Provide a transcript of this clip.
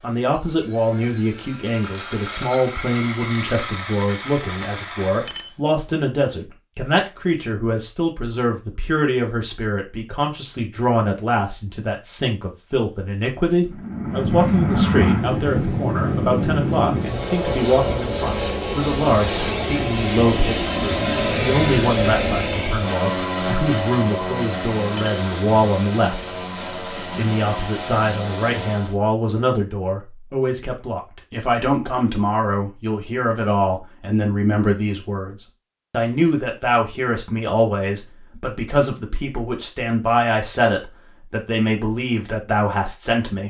On the opposite wall near the acute angle stood a small, plain wooden chest of drawers looking, as it were, lost in a desert. Can that creature who has still preserved the purity of her spirit be consciously drawn at last into that sink of filth and iniquity? I was walking in the street, out there at the corner, about 10 o'clock, and it seemed to be walking in front. It was a large, exceedingly low-pitched room, the only one let by Sir Pernod, to whose room a closed door led in the wall on the left. In the opposite side, on the right-hand wall, was another door, always kept locked. "If I don't come tomorrow, you'll hear of it all, and then remember these words. I knew that thou hearest me always, but because of the people which stand by I said it, that they may believe that thou hast sent me."